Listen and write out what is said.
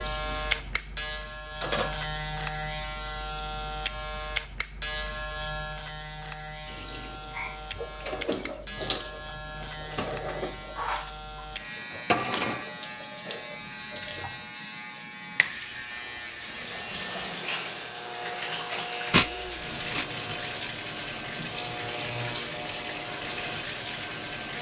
(no speech)